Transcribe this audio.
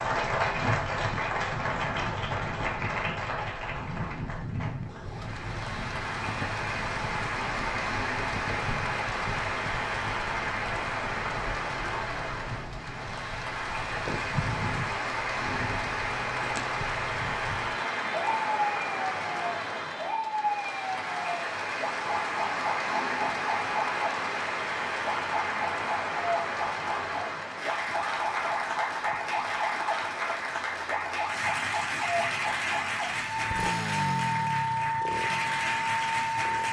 (no speech)